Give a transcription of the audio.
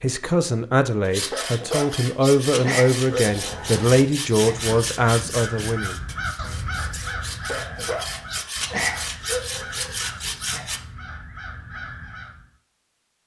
His cousin Adelaide had told him over and over again that Lady George was as other women.